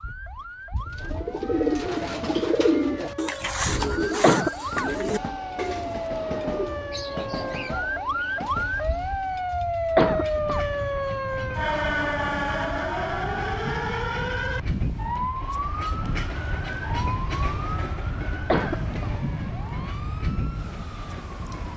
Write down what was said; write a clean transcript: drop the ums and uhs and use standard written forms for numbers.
(no speech)